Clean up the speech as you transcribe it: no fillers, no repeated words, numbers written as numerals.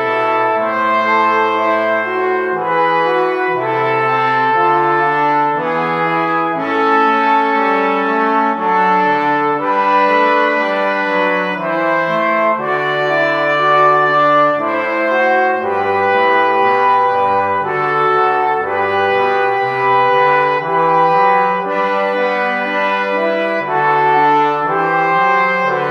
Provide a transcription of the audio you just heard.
(no speech)